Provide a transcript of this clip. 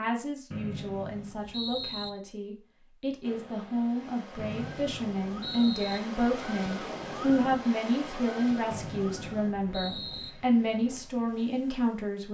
As is usual in such a locality, it is the home of brave fishermen and daring boatmen who have many thrilling rescues to remember and many stormy encounters